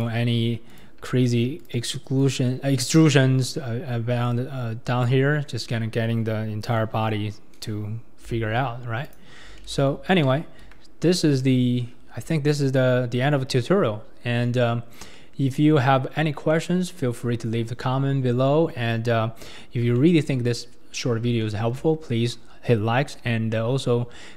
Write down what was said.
Any crazy extrusions down here, just kind of getting the entire body to figure out, right? So anyway, this is I think this is the end of the tutorial. And if you have any questions, feel free to leave the comment below. And if you really think this short video is helpful, please hit likes and also